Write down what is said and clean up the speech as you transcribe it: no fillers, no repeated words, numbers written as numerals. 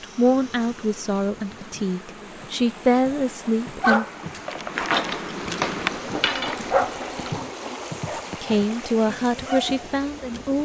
Worn out with sorrow and fatigue, she fell asleep and came to a hut where she found an old